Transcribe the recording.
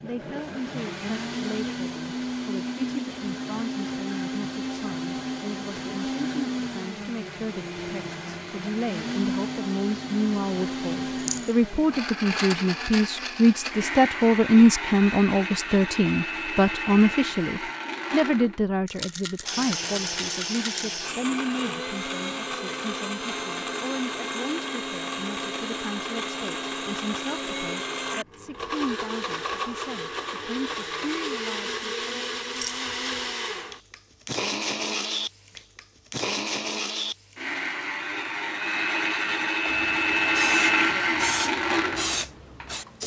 They fell into a pressed lake open, for the treaty between France and Spain was not yet signed, and it was the intention of the French to make sure that the texts were delayed in the hope that Mons meanwhile would fall. The report of the conclusion of peace reached the stadtholder in his camp on August 13, but unofficially. Never did De Ruyter exhibit high qualities of leadership when he made the campaign of 1672, Orange at once prepared a message to the Council of State, and himself proposed that 16,000 should be sent to change the few lives.